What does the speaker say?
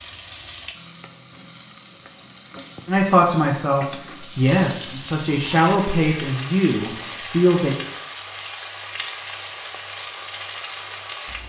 And I thought to myself, yes, such a shallow cave as you feels a...